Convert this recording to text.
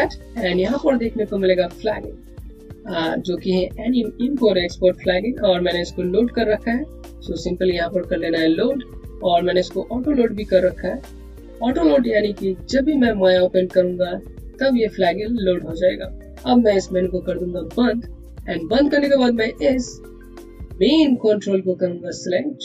And यहाँ पर देखने को मिलेगा फ्लैगिंग जो कि है एनी इम्पोर्ट एक्सपोर्ट फ्लैगिंग, और मैंने इसको लोड कर रखा है। सो सिंपली यहाँ पर कर लेना है लोड, और मैंने इसको ऑटो लोड भी कर रखा है। ऑटो लोड यानी कि जब भी मैं माया ओपन करूंगा तब ये फ्लैगिंग लोड हो जाएगा। अब मैं इस मेनू को कर दूंगा बंद, एंड बंद करने के बाद मैं इस मेन कंट्रोल को करूंगा सिलेक्ट,